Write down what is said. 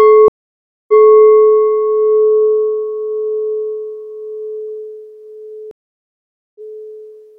(no speech)